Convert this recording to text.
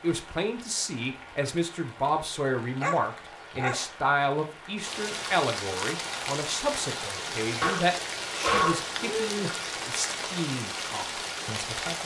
It was plain to see, as Mr. Bob Sawyer remarked, in a style of Eastern allegory on a subsequent occasion, that she was kicking the steam top.